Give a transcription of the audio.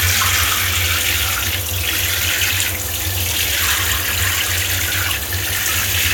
(no speech)